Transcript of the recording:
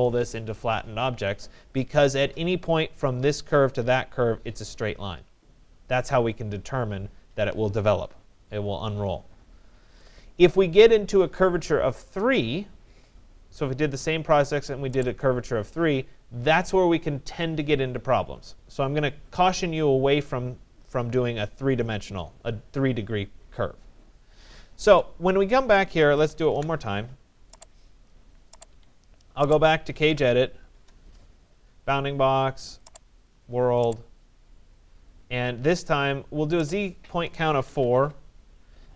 this into flattened objects, because at any point from this curve to that curve, it's a straight line. That's how we can determine that it will develop. It will unroll. If we get into a curvature of 3, so if we did the same process and we did a curvature of 3, that's where we can tend to get into problems. So I'm going to caution you away from doing a 3-dimensional, a 3-degree curve. So when we come back here, let's do it one more time. I'll go back to Cage Edit, bounding box, world, and this time we'll do a z point count of 4,